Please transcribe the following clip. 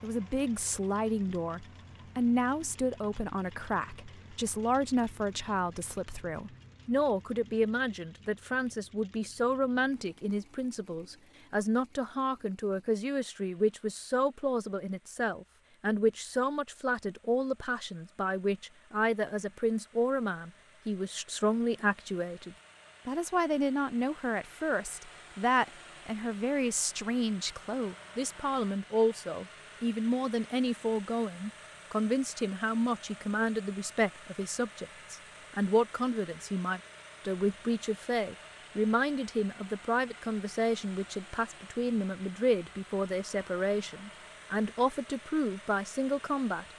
There was a big sliding door, and now stood open on a crack, just large enough for a child to slip through. Nor could it be imagined that Francis would be so romantic in his principles as not to hearken to a casuistry which was so plausible in itself, and which so much flattered all the passions by which, either as a prince or a man, he was strongly actuated. That is why they did not know her at first, that and her very strange clothes. This Parliament also, even more than any foregoing, convinced him how much he commanded the respect of his subjects, and what confidence he might with breach of faith, reminded him of the private conversation which had passed between them at Madrid before their separation, and offered to prove by single combat